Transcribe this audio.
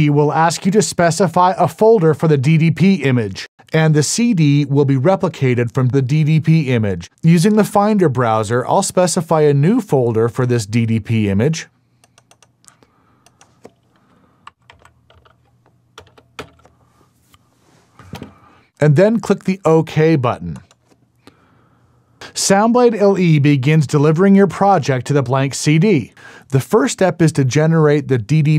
He will ask you to specify a folder for the DDP image, and the CD will be replicated from the DDP image. Using the Finder browser, I'll specify a new folder for this DDP image. And then click the OK button. SoundBlade LE begins delivering your project to the blank CD. The first step is to generate the DDP